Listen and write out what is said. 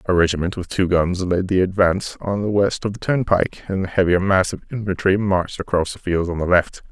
A regiment with 2 guns led the advance on the west of the turnpike, and heavier massive infantry marched across the fields on the left.